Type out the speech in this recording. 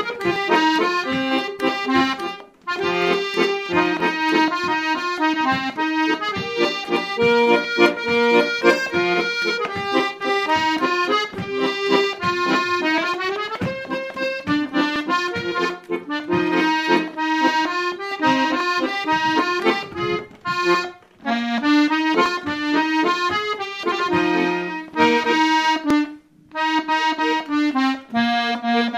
(no speech)